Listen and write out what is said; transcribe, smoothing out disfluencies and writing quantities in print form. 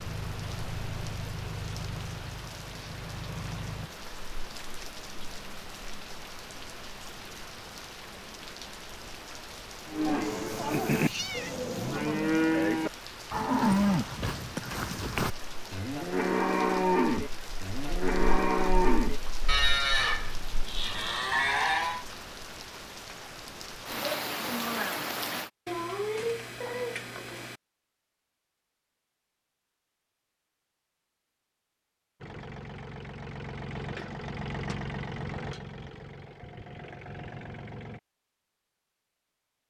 (no speech)